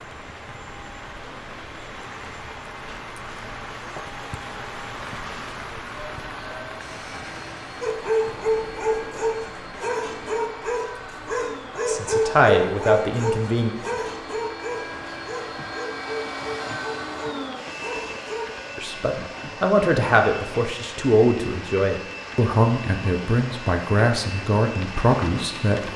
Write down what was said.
It's a tie without the inconvenience. But I want her to have it before she's too old to enjoy it. Hung at their bricks by grass and garden produce that